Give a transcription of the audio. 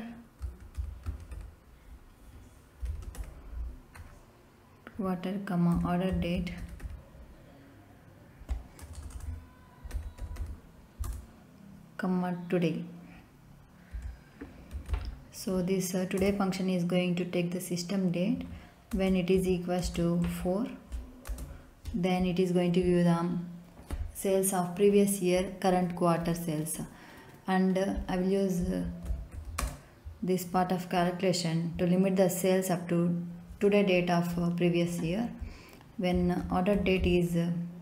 quarter comma order date comma today. So this today function is going to take the system date. When it is equals to 4, then it is going to give the sales of previous year current quarter sales, and I will use this part of calculation to limit the sales up to today date of previous year. When order date is